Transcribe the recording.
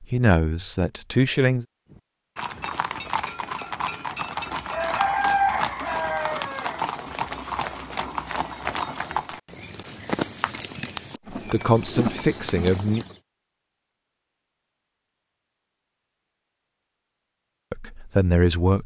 He knows that 2 shillings. The constant fixing of new. Then there is work.